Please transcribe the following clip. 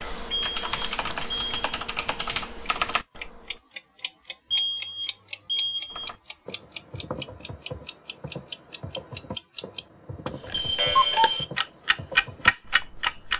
(no speech)